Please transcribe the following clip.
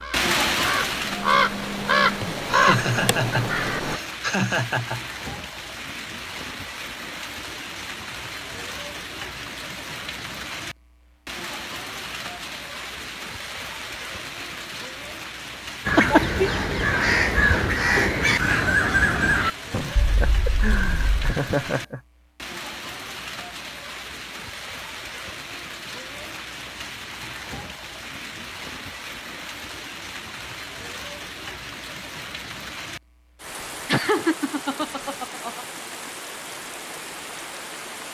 (no speech)